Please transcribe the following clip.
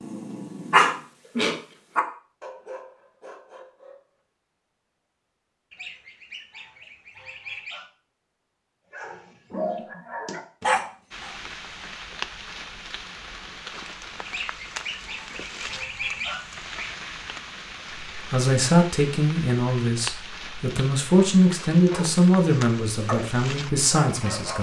As I sat taking in all this, yet the misfortune extended to some other members of that family besides Mrs.